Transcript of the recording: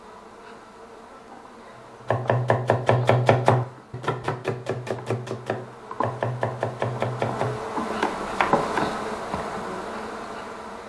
(no speech)